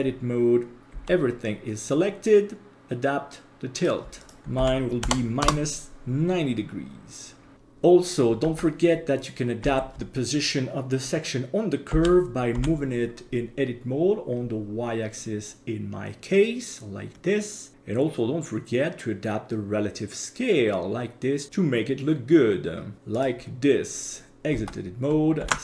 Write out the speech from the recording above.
edit mode, everything is selected. Adapt the tilt. Mine will be -90 degrees. Also, don't forget that you can adapt the position of the section on the curve by moving it in edit mode on the y-axis in my case, like this. And also don't forget to adapt the relative scale like this to make it look good, like this. Exit edit mode,